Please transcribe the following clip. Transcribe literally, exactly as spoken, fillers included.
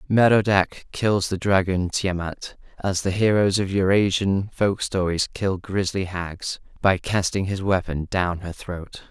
Merodach kills the dragon Tiamat, as the heroes of Eurasian folk stories kill grisly hags by casting his weapon down her throat.